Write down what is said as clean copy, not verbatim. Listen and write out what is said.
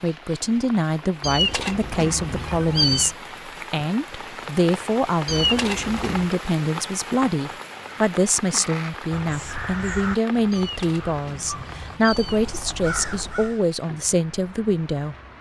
where Britain denied the right in the case of the colonies, and therefore our revolution for independence was bloody. But this may still not be enough, and the window may need 3 bars. Now the greatest stress is always on the center of the window.